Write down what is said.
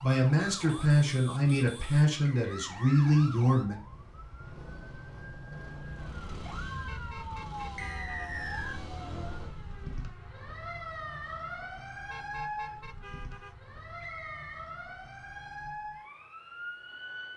By a master passion, I mean a passion that is really your